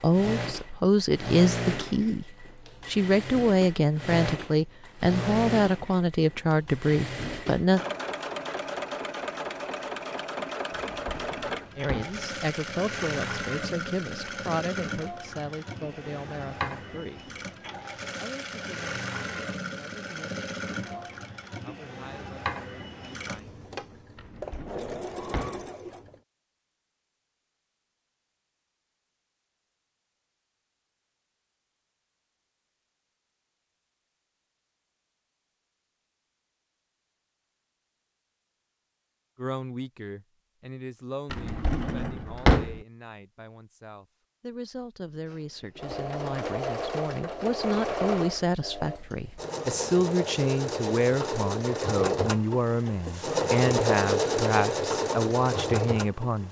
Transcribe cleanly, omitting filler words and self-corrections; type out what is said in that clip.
Oh, suppose it is the key. She raked away again frantically and hauled out a quantity of charred debris, but nothing. Agricultural experts and chemists prodded and poked Sally Cloverdale Marathon free. Grown weaker, and it is lonely, spending all day and night by oneself. The result of their researches in the library next morning was not wholly satisfactory. A silver chain to wear upon your coat when you are a man, and have, perhaps, a watch to hang upon